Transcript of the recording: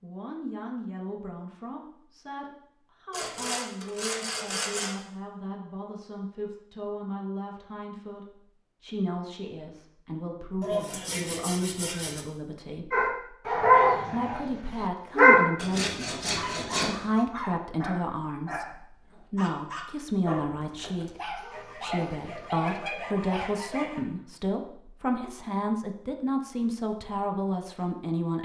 One young yellow-brown frog said, "How I wish I did not have that bothersome fifth toe on my left hind foot." She knows she is, and will prove it. We will only give her a little liberty. "My pretty pet, come and embrace me." The hind crept into her arms. "Now, kiss me on my right cheek." She obeyed, but her death was certain. Still, from his hands it did not seem so terrible as from anyone